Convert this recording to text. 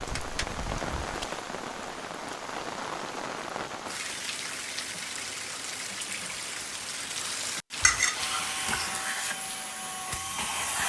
(no speech)